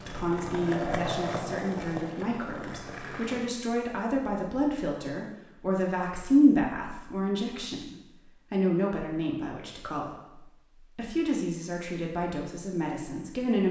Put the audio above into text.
Comets being in possession of a certain kind of microbes, which are destroyed either by the blood filter, or the vaccine bath, or injection. I know no better name by which to call it. A few diseases are treated by doses of medicines given in